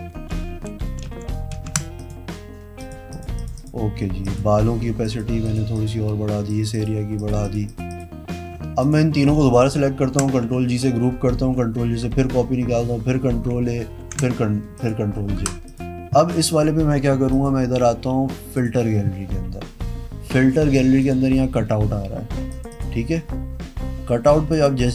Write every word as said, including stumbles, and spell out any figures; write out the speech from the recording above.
Okay जी, बालों की opacity मैंने थोड़ी सी और बढ़ा दी, इस एरिया की बढ़ा दी। अब मैं इन तीनों को दोबारा सेलेक्ट करता हूँ, कंट्रोल जी से ग्रुप करता हूँ, कंट्रोल जी से फिर कॉपी निकालता हूँ, फिर कंट्रोल ए, फिर कं, फिर कंट्रोल जी। अब इस वाले पे मैं क्या करूँगा, मैं इधर आता हूँ फ़िल्टर गैलरी के अंदर। फ़िल्टर गैलरी के अंदर यहाँ कटआउट आ रहा है, ठीक है। कटआउट पे आप जैसे